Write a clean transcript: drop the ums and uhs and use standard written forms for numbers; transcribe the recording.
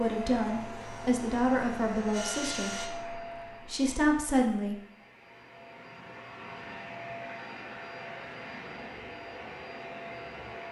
would have done as the daughter of her beloved sister. She stopped suddenly.